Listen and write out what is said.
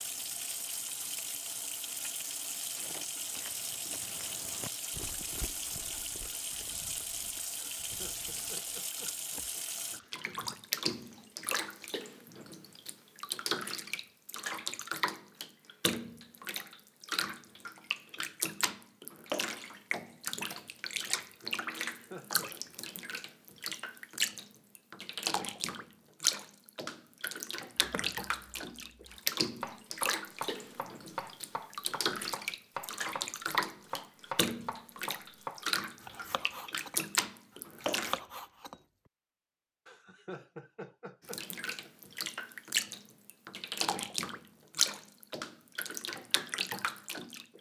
(no speech)